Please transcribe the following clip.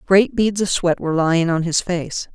Great beads of sweat were lying on his face.